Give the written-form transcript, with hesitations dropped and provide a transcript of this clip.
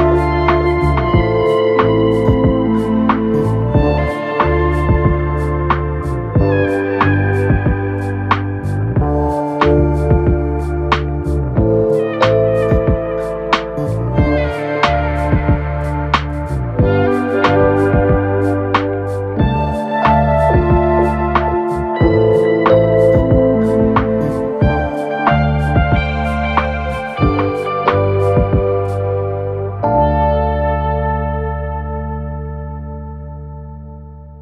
(no speech)